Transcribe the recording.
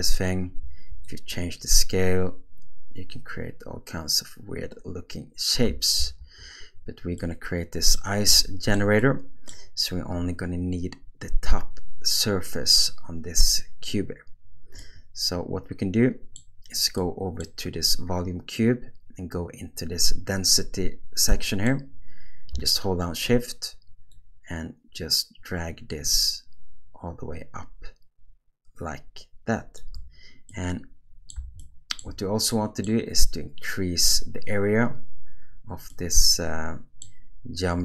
this thing. If you change the scale, you can create all kinds of weird looking shapes. But we're going to create this ice generator, so we're only going to need the top surface on this cube. So what we can do is go over to this volume cube and go into this density section here. Just hold down shift and just drag this all the way up like that. And what you also want to do is to increase the area of this geometry